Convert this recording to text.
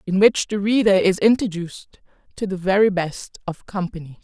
in which the reader is introduced to the very best of company.